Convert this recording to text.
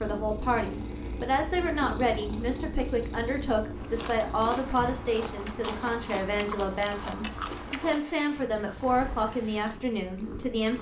for the whole party; but as they were not ready, Mr. Pickwick undertook, despite all the protestations to the contrary of Angelo Bantam, to send Sam for them at 4 o'clock in the afternoon to the M.